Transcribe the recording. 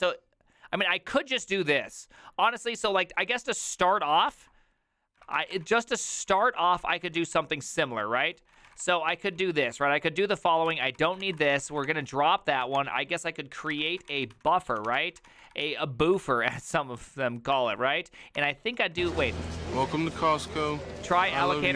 So, I mean, I could just do this. Honestly, so, like, I guess to start off, I could do something similar, right? So I could do this, right? I could do the following. I don't need this. We're going to drop that one. I guess I could create a buffer, right? A boofer, as some of them call it, right? And I think I'd do, wait. Welcome to Costco. Try allocator.